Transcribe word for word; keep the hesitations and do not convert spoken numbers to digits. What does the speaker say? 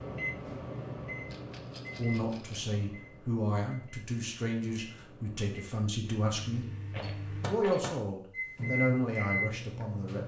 or not to say who I am to two strangers who take a fancy to ask me, "For your sword." Then only I rushed upon the